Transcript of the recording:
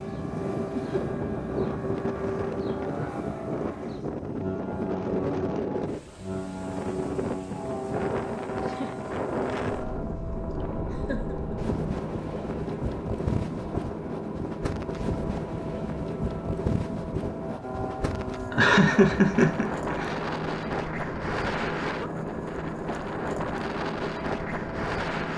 (no speech)